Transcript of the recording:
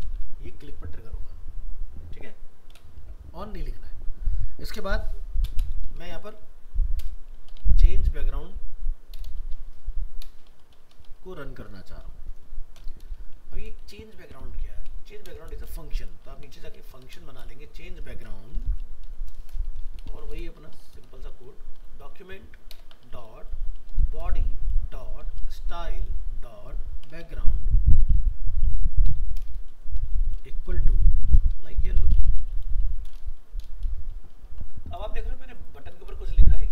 ये क्लिक पर ट्रिगर होगा, ठीक है। ऑन नहीं लिखना है। इसके बाद मैं यहाँ पर चेंज बैकग्राउंड को रन करना चाह रहा हूँ। अब ये चेंज बैकग्राउंड क्या है? Change background is a function, तो आप नीचे जाके फंक्शन बना लेंगे चेंज बैकग्राउंड, और वही अपना सिंपल सा code document dot body dot style dot background equal to like yellow. अब आप देख रहे हो मैंने बटन के ऊपर कुछ लिखा है।